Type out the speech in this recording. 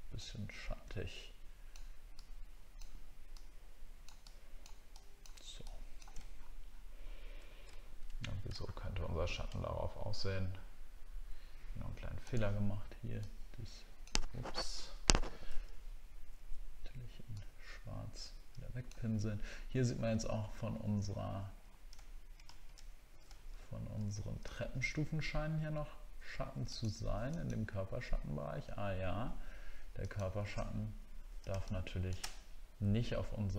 Bisschen schattig. So. Und so könnte unser Schatten darauf aussehen. Noch einen kleinen Fehler gemacht hier. Ups. Natürlich in Schwarz wieder wegpinseln. Hier sieht man jetzt auch von unseren Treppenstufen scheinen hier noch Schatten zu sein in dem Körperschattenbereich. Ah ja, der Körperschatten darf natürlich nicht auf unsere